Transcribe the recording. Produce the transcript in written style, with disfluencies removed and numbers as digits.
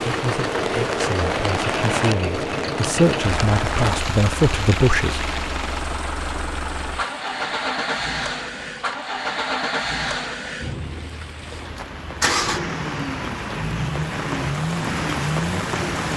It was an excellent place of concealment. The searchers might have passed within a foot of the bushes.